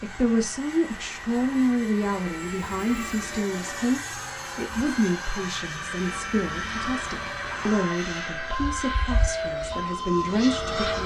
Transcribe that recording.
If there was some extraordinary reality behind his mysterious hints, it would need patience and skill to test it. Glowed like a piece of phosphorus that has been drenched with